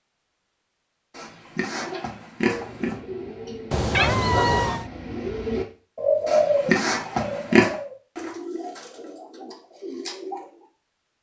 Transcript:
(no speech)